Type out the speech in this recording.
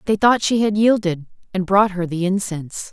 They thought she had yielded and brought her the incense.